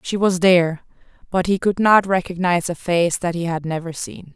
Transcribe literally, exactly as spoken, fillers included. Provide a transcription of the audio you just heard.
She was there, but he could not recognize a face that he had never seen.